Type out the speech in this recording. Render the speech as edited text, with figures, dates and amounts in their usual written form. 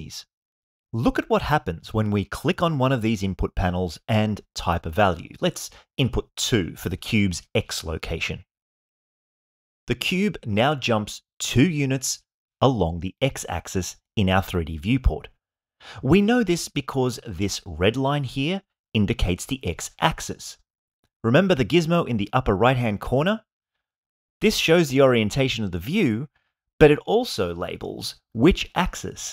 Look at what happens when we click on one of these input panels and type a value. Let's input 2 for the cube's X location. The cube now jumps 2 units along the X-axis in our 3D viewport. We know this because this red line here indicates the X-axis. Remember the gizmo in the upper right-hand corner? This shows the orientation of the view, but it also labels which axis